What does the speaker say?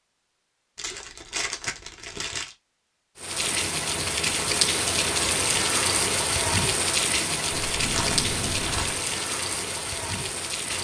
(no speech)